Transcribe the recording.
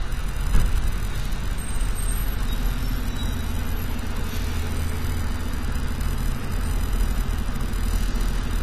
(no speech)